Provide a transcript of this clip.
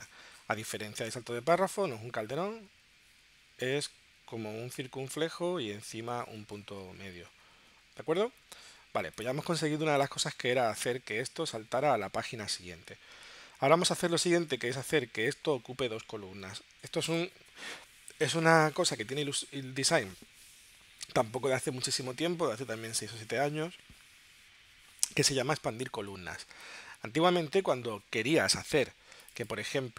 A diferencia de salto de párrafo, no es un calderón, es como un circunflejo y encima un punto medio. ¿De acuerdo? Vale, pues ya hemos conseguido una de las cosas que era hacer que esto saltara a la página siguiente. Ahora vamos a hacer lo siguiente, que es hacer que esto ocupe 2 columnas. Esto es una cosa que tiene InDesign tampoco de hace muchísimo tiempo, de hace también 6 o 7 años, que se llama expandir columnas. Antiguamente, cuando querías hacer que, por ejemplo,